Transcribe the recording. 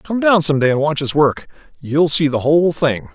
Come down someday and watch us work. You'll see the whole thing.